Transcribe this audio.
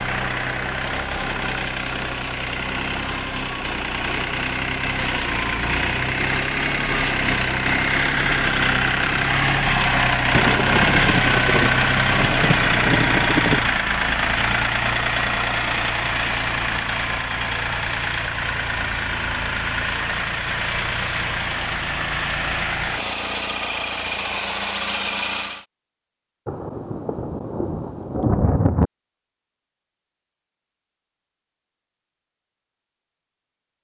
(no speech)